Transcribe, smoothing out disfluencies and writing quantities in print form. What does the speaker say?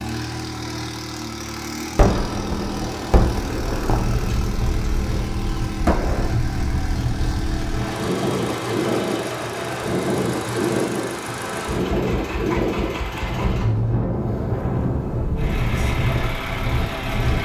(no speech)